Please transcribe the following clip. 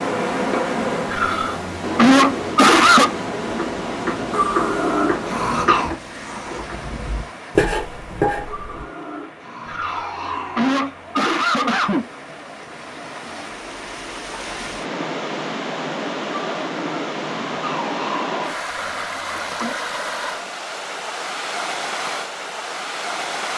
(no speech)